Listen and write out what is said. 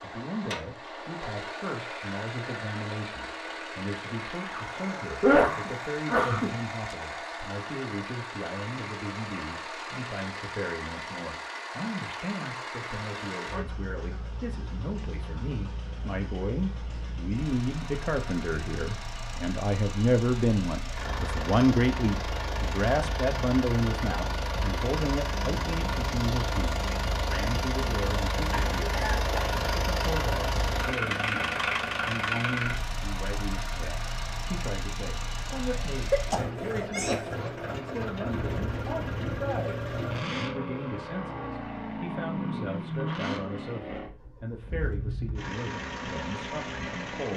At the end of it, we have first analysis examination, and is to be first acquainted with the fairy of the impossible. Mercury reaches the island of the Busy Bees and finds the fairy once more. I understand, said Pinocchio once wearily. This is no place for me. My boy, we need the carpenter here, and I have never been one. With one great leap, he grasped that bundle in his mouth, and holding it tightly between his teeth, ran through the door and disappeared. The poor dog, very hungry, and whining and wagging his tail. He tried to say, "Come with me, I'm very hungry." Instead of wondering, "Oh, he cried." When he regained his senses, he found himself stretched out on a sofa, and the fairy was seated near him, and suffering from a cold.